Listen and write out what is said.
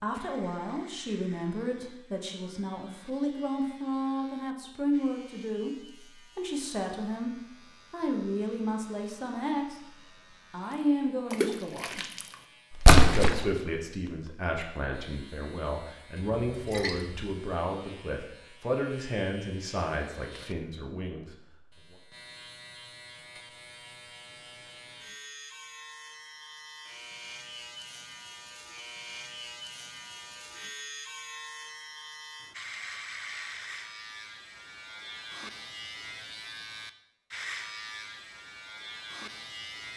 After a while, she remembered that she was now a fully grown frog and had spring work to do, and she said to him, "I really must lay some eggs. I am going to go on." He jumped swiftly at Stephen's ash plant in farewell, and running forward to a brow of the cliff, fluttered his hands and his sides like fins or wings.